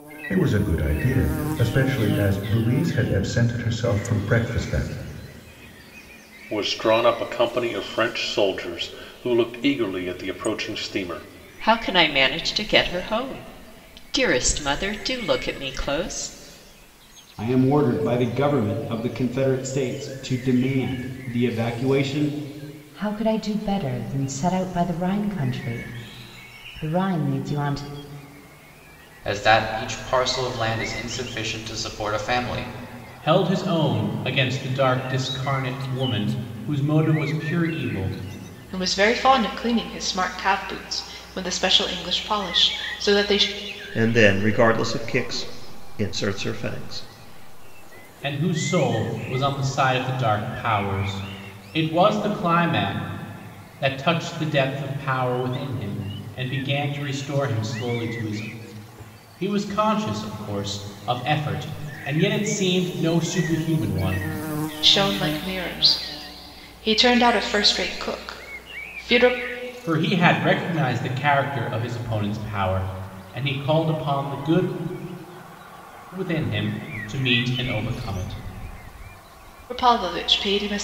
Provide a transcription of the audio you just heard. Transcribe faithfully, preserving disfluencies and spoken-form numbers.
It was a good idea, especially as Louise had absented herself from breakfast that night. Was drawn up a company of French soldiers who looked eagerly at the approaching steamer. How can I manage to get her home? Dearest mother, do look at me close. I am ordered by the government of the Confederate States to demand the evacuation. How could I do better than set out by the Rhine country? The Rhine leads you on to... As that each parcel of land is insufficient to support a family. Held his own against the dark, discarnate woman whose motive was pure evil. And was very fond of cleaning his smart calf boots with a special English polish, so that they sh- And then, regardless of kicks, inserts her fangs. And whose soul was on the side of the dark powers. It was the climax that touched the depth of power within him and began to restore him slowly to his own. He was conscious, of course, of effort, and yet it seemed no superhuman one. Shone like mirrors. He turned out a first-rate cook. Fyodor... For he had recognized the character of his opponent's power, and he called upon the good within him to meet and overcome it. Pavlovich paid him a